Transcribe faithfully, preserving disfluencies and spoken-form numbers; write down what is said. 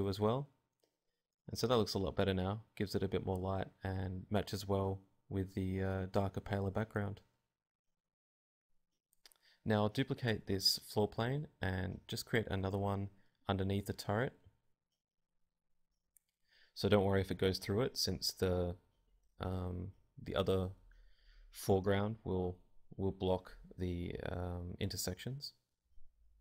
as well. And so that looks a lot better now, gives it a bit more light and matches well with the uh, darker, paler background. Now I'll duplicate this floor plane and just create another one underneath the turret. So don't worry if it goes through it, since the um, the other foreground will will block the um, intersections.